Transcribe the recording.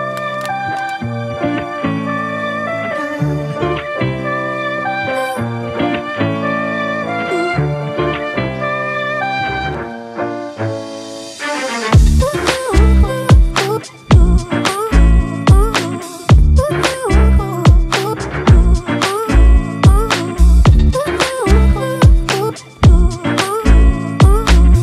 (no speech)